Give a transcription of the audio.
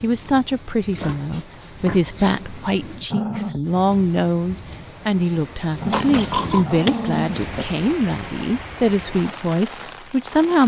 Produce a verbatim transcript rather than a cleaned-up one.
He was such a pretty fellow, with his fat white cheeks and long nose, and he looked half asleep. "I'm very glad you came, Rabbie," said a sweet voice, which somehow